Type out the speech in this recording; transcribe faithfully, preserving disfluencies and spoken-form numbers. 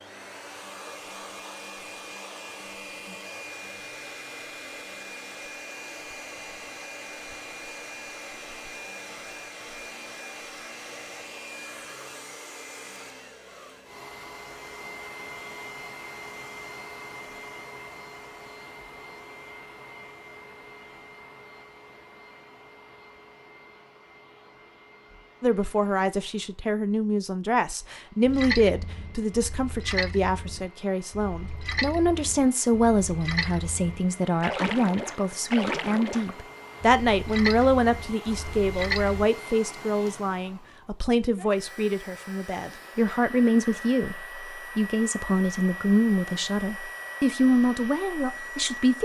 Before her eyes if she should tear her new muslin dress, nimbly did, to the discomfiture of the aforesaid Carrie Sloane. No one understands so well as a woman how to say things that are, at once, both sweet and deep. That night, when Marilla went up to the east gable, where a white-faced girl was lying, a plaintive voice greeted her from the bed. Your heart remains with you. You gaze upon it in the gloom with a shudder. If you were not well, I should be